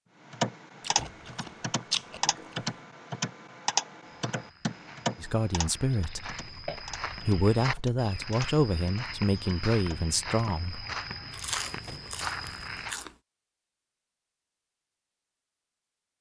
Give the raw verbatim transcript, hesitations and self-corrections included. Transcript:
His guardian spirit, who would after that watch over him to make him brave and strong.